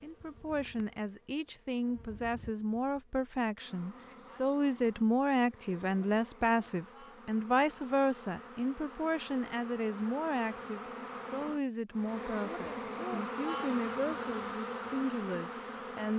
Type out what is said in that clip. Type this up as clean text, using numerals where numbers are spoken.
In proportion as each thing possesses more of perfection, so is it more active and less passive, and vice versa, in proportion as it is more active, so is it more perfect. Confuse universals with singulars, and